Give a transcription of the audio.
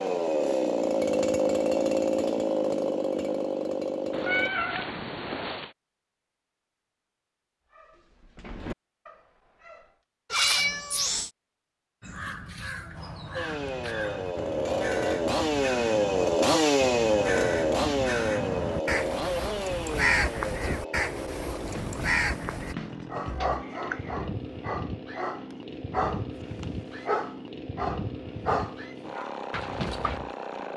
(no speech)